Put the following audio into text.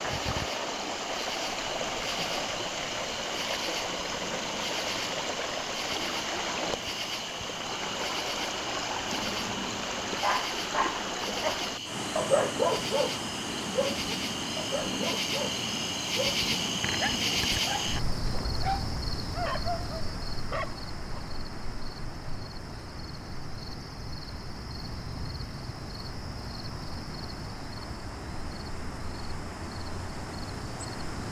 (no speech)